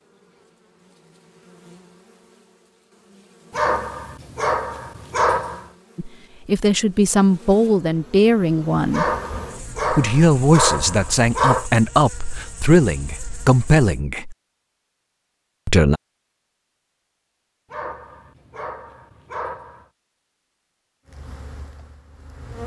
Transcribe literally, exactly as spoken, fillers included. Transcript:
If there should be some bold and daring one, could hear voices that sang up and up, thrilling, compelling.